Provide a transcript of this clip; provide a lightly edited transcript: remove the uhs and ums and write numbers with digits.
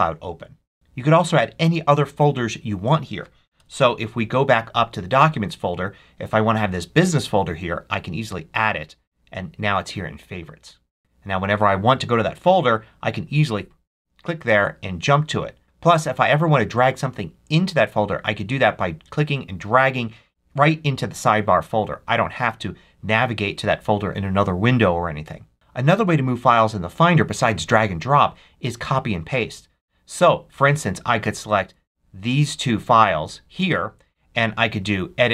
iCloud open. You could also add any other folders you want here. So if we go back up to the Documents folder, if I want to have this business folder here, I can easily add it and now it's here in Favorites. Now whenever I want to go to that folder I can easily click there and jump to it. Plus if I ever want to drag something into that folder I could do that by clicking and dragging right into the sidebar folder. I don't have to navigate to that folder in another window or anything. Another way to move files in the Finder besides drag and drop is copy and paste. So for instance I could select these two files here and I could do Edit